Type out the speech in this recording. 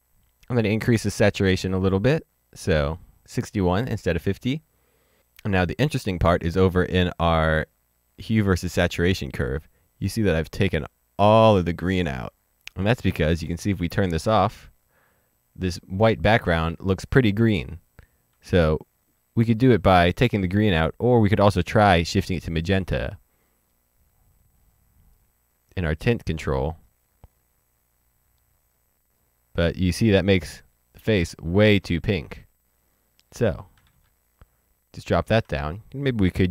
I'm going to increase the saturation a little bit. So 61 instead of 50. And now the interesting part is over in our hue versus saturation curve. You see that I've taken all of the green out. And that's because you can see if we turn this off, this white background looks pretty green. So we could do it by taking the green out, or we could also try shifting it to magenta in our tint control. But you see that makes the face way too pink. So just drop that down. Maybe we could